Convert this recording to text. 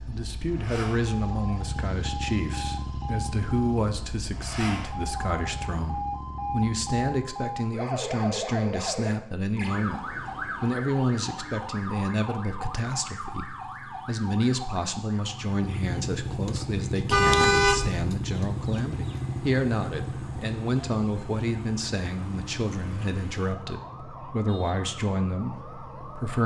A dispute had arisen among the Scottish chiefs as to who was to succeed to the Scottish throne. When you stand expecting the overstrained string to snap at any moment, when everyone is expecting the inevitable catastrophe, as many as possible must join hands as closely as they can to withstand the general calamity. Pierre nodded and went on with what he had been saying when the children had interrupted. Whether wives joined them, preferring